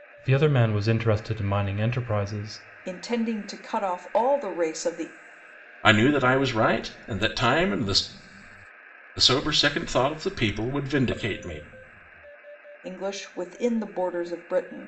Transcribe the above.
The other man was interested in mining enterprises, intending to cut off all the race of the... I knew that I was right, and that time and the sober second thought of the people would vindicate me. English within the borders of Britain.